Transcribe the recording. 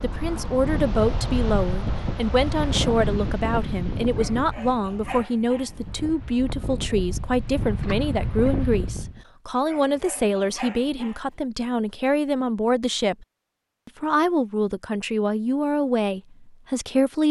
The prince ordered a boat to be lowered and went on shore to look about him, and it was not long before he noticed the 2 beautiful trees, quite different from any that grew in Greece. Calling one of the sailors, he bade him cut them down and carry them on board the ship. "For I will rule the country while you are away," as carefully